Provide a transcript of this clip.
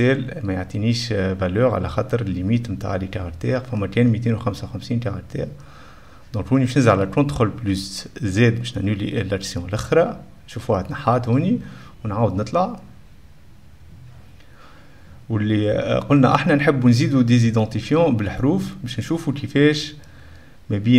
ما يعطينيش فالور على خاطر الليميت نتاع لي كاركتير فما كان 255 كاركتير. دونك هوني باش ننزل على كونترول بلس زد باش نانولي لاكسيون الاخرى. شوفوها تنحات هوني ونعاود نطلع. واللي قلنا احنا نحب نزيدو ديزيدونتيفيون بالحروف باش نشوفوا كيفاش ما بين